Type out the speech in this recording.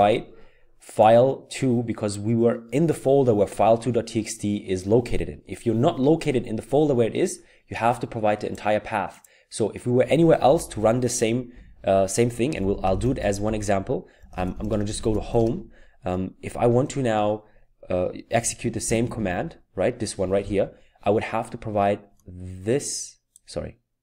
right file 2 because we were in the folder where file2.txt is located in. If you're not located in the folder where it is, you have to provide the entire path. So if we were anywhere else to run the same thing, and I'll do it as one example. I'm going to just go to home. If I want to now execute the same command, right, this one right here, I would have to provide this, sorry,